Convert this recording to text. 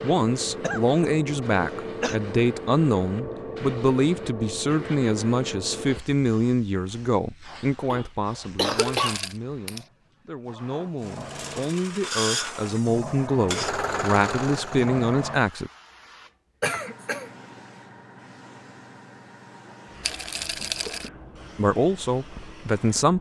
Once, long ages back, a date unknown, but believed to be certainly as much as 50 million years ago, and quite possibly 100 million, there was no moon, only the Earth as a molten globe, rapidly spinning on its axis. But also, that in some